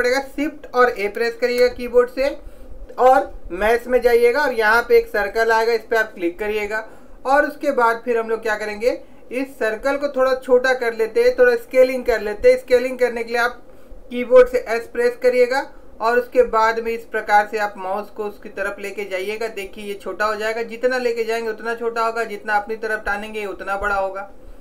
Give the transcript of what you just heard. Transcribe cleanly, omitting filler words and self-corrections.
पड़ेगा, शिफ्ट और ए प्रेस करिएगा कीबोर्ड से और मैश में जाइएगा और यहाँ पे एक सर्कल आएगा, इस पर आप क्लिक करिएगा और उसके बाद फिर हम लोग क्या करेंगे, इस सर्कल को थोड़ा छोटा कर लेते हैं, थोड़ा स्केलिंग कर लेते हैं। स्केलिंग करने के लिए आप कीबोर्ड से एस प्रेस करिएगा और उसके बाद में इस प्रकार से आप माउस को उसकी तरफ लेके जाइएगा। देखिए ये छोटा हो जाएगा, जितना लेके जाएंगे उतना छोटा होगा, जितना अपनी तरफ टानेंगे उतना बड़ा होगा।